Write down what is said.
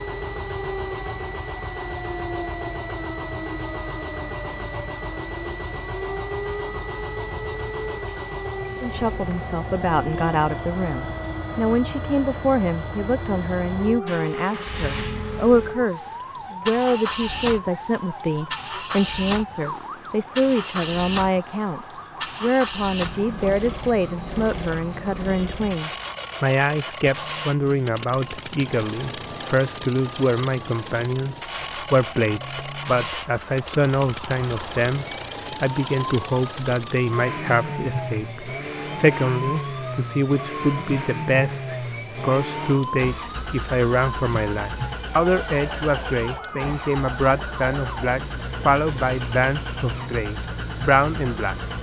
and shuffled himself about and got out of the room. Now when she came before him, he looked on her and knew her, and asked her, O accursed, where are the 2 slaves I sent with thee? And she answered, They slew each other on my account. Whereupon Ajib bared his blade and smote her and cut her in twain. My eyes kept wandering about eagerly. First to look where my companions were placed, but as I saw no sign of them, I began to hope that they might have escaped. Secondly, to see which would be the best course to take if I ran for my life. Outer edge was gray, then came a broad band of black, followed by bands of gray, brown and black.